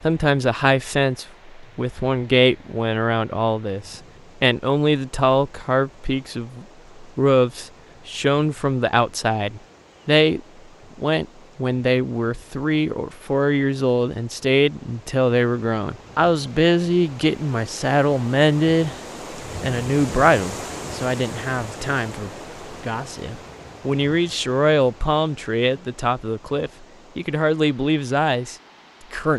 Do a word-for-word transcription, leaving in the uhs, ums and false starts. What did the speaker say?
Sometimes a high fence with one gate went around all this, and only the tall carved peaks of roofs shone from the outside. They went when they were three or four years old and stayed until they were grown. I was busy getting my saddle mended and a new bridle, so I didn't have time for gossip. When he reached the royal palm tree at the top of the cliff, he could hardly believe his eyes. Current